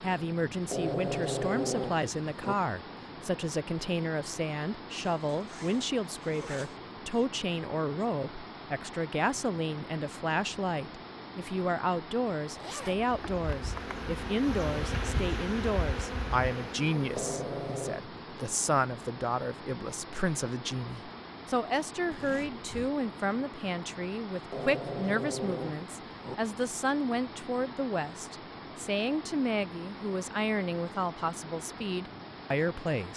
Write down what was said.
Have emergency winter storm supplies in the car, such as a container of sand, shovel, windshield scraper, tow chain or rope, extra gasoline, and a flashlight. If you are outdoors, stay outdoors. If indoors, stay indoors. "I am a genius," he said, "the son of the daughter of Iblis, prince of the genii." So Esther hurried to and from the pantry with quick, nervous movements as the sun went toward the west, saying to Maggie, who was ironing with all possible speed, "Fireplace."